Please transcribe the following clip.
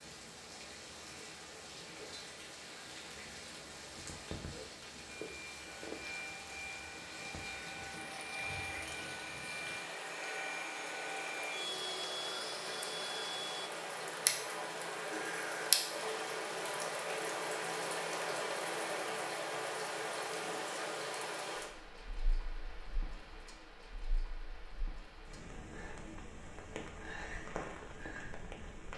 (no speech)